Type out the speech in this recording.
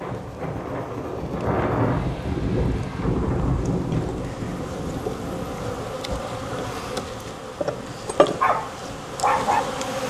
(no speech)